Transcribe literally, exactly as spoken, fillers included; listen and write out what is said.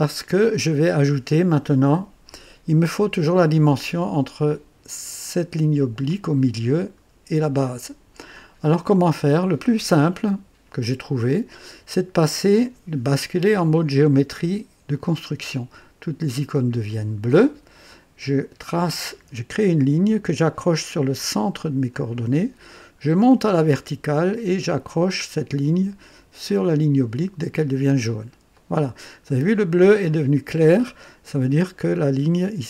parce que je vais ajouter maintenant, il me faut toujours la dimension entre cette ligne oblique au milieu et la base. Alors comment faire? Le plus simple que j'ai trouvé, c'est de passer, de basculer en mode géométrie de construction. Toutes les icônes deviennent bleues. Je trace, je crée une ligne que j'accroche sur le centre de mes coordonnées. Je monte à la verticale et j'accroche cette ligne sur la ligne oblique dès qu'elle devient jaune. Voilà, vous avez vu, le bleu est devenu clair, ça veut dire que la ligne ici